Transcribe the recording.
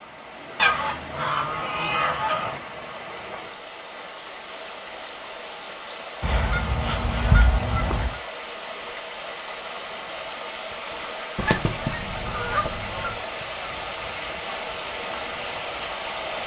(no speech)